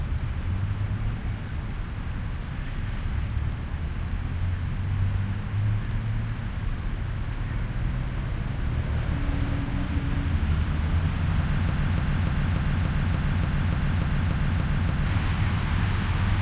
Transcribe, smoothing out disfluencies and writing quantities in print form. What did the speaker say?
(no speech)